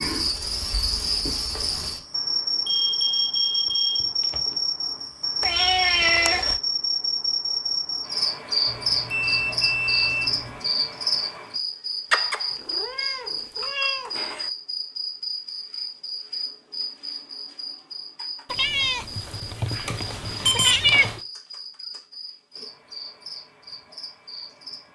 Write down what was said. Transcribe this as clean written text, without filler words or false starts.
(no speech)